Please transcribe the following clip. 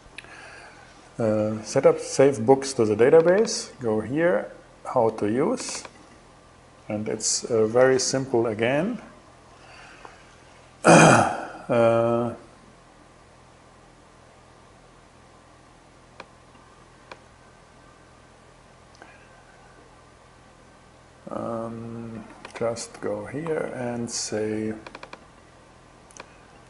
Set up save books to the database. Go here, how to use, and it's very simple again. Just go here and say